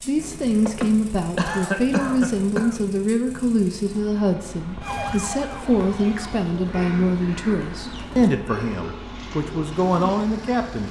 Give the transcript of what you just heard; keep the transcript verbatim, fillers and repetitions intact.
These things came about through a fatal resemblance of the River Calusa to the Hudson, as set forth and expounded by a northern tourist. Ended for him, which was going on in the captain's